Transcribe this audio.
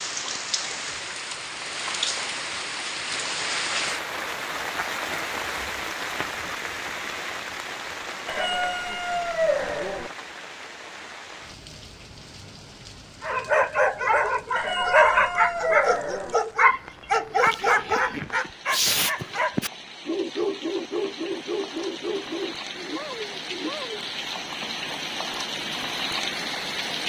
(no speech)